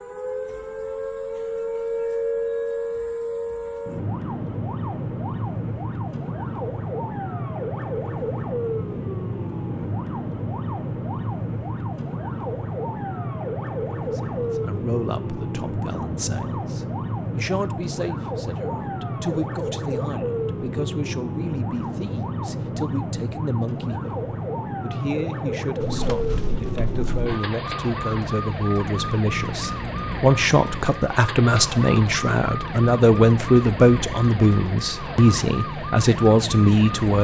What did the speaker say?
Roll up the top-gallant sails. "We shan't be safe," said her aunt, "till we've got to the island, because we shall really be thieves till we've taken the monkey home." But here he should have stopped. The effect of throwing the next 2 guns overboard was pernicious. One shot cut the aftermast main shroud, another went through the boat on the booms. Easy as it was to me to work